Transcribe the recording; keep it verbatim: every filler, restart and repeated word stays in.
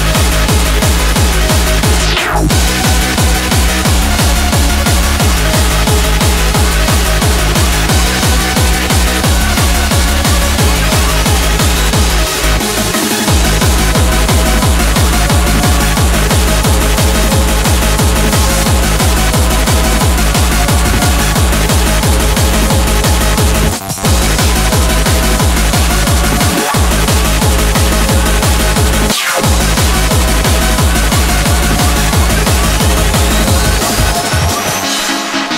(no speech)